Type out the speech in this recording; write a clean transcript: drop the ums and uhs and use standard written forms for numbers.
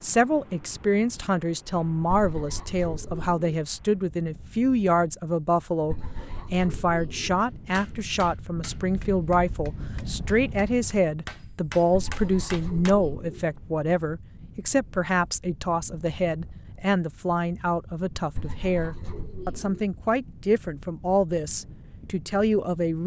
Several experienced hunters tell marvelous tales of how they have stood within a few yards of a buffalo and fired shot after shot from a Springfield rifle straight at his head, the balls producing no effect whatever, except perhaps a toss of the head and the flying out of a tuft of hair. But something quite different from all this, to tell you of a